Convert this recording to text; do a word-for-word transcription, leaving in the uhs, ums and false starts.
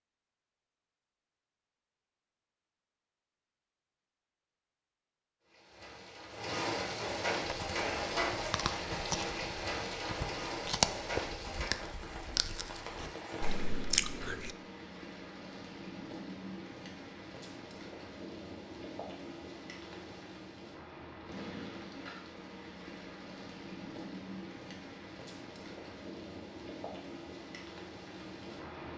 (no speech)